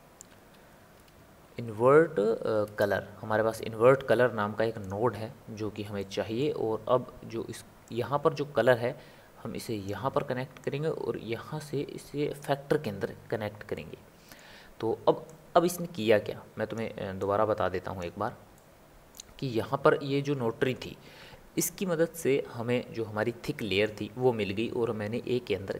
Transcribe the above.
Invert colour, हमारे पास invert colour नाम का एक नोड है जो कि हमें चाहिए। और अब जो यहाँ पर जो कलर है हम इसे यहाँ पर कनेक्ट करेंगे और यहाँ से इसे फैक्टर के अंदर कनेक्ट करेंगे। तो अब इसने किया क्या, मैं तुम्हें दोबारा बता देता हूँ एक बार कि यहाँ पर ये जो नोटरी थी इसकी मदद से हमें जो हमारी थिक लेयर थी वो मिल गई और मैंने ए के अंदर